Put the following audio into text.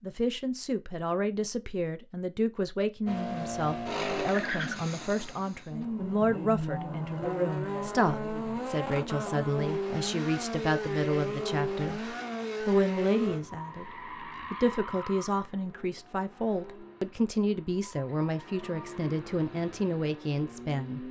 The fish and soup had already disappeared, and the Duke was wakening himself to eloquence on the first entrée, when Lord Rufford entered the room. "Stop," said Rachel suddenly, as she reached about the middle of the chapter. "For when the lady is added, the difficulty is often increased fivefold." "Would continue to be so were my future extended to an Antinoachian span."